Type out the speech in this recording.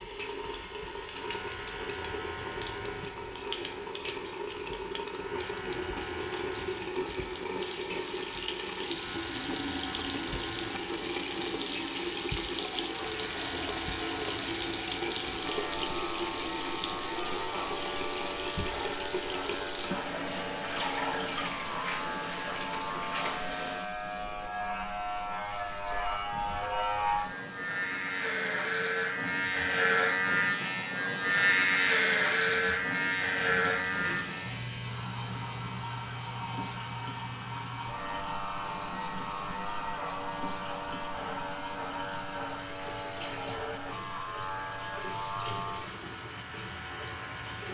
(no speech)